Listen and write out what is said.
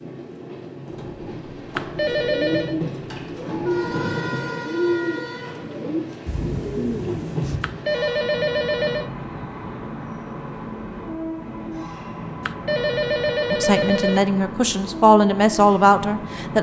Excitement and letting her cushions fall in a mess all about her, that